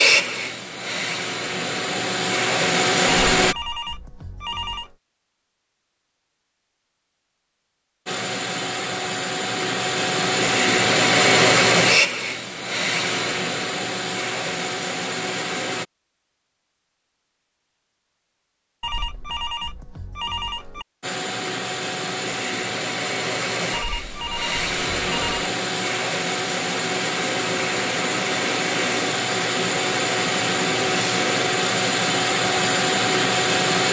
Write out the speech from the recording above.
(no speech)